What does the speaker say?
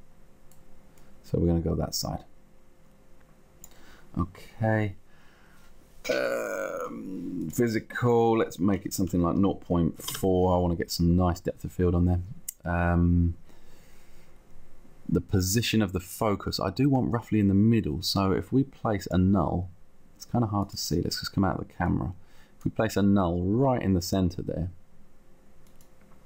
So we're going to go that side. Okay. Physical, let's make it something like 0.4. I want to get some nice depth of field on there. The position of the focus, I do want roughly in the middle. So if we place a null, it's kind of hard to see. Let's just come out of the camera. If we place a null right in the center there,